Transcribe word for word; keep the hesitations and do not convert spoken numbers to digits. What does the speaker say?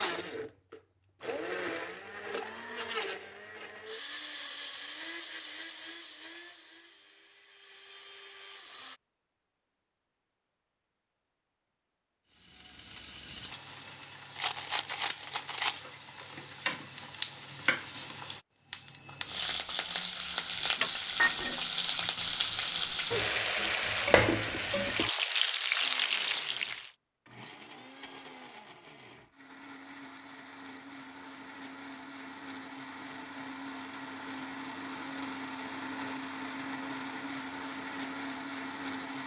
(no speech)